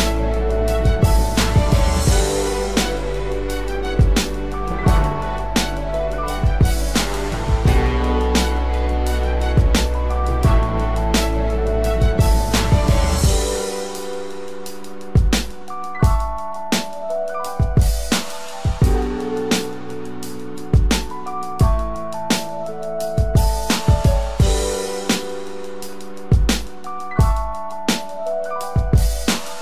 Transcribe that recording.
(no speech)